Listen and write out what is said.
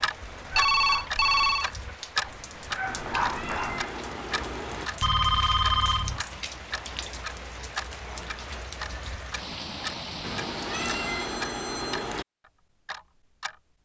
(no speech)